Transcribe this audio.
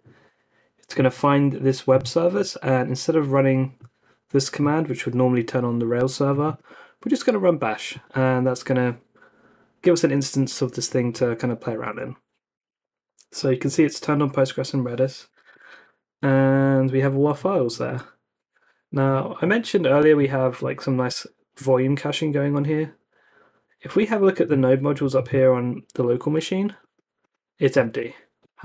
It's going to find this web service, and instead of running this command, which would normally turn on the Rails server, we're just going to run bash, and that's going to give us an instance of this thing to kind of play around in. So you can see it's turned on Postgres and Redis, and we have all our files there. Now, I mentioned earlier we have like some nice volume caching going on here. If we have a look at the node modules up here on the local machine, it's empty.